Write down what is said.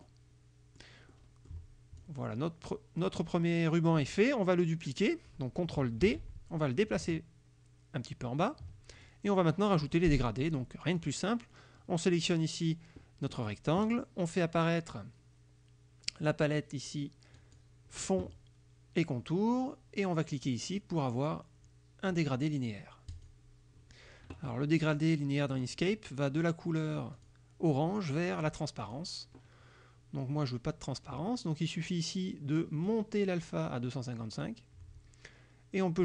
Voilà, notre premier ruban est fait. On va le dupliquer. Donc CTRL D. On va le déplacer un petit peu en bas. Et on va maintenant rajouter les dégradés. Donc rien de plus simple. On sélectionne ici notre rectangle. On fait apparaître la palette ici, fond et contour. Et on va cliquer ici pour avoir un dégradé linéaire. Alors le dégradé linéaire dans Inkscape va de la couleur orange vers la transparence. Donc moi je veux pas de transparence, donc il suffit ici de monter l'alpha à 255 et on peut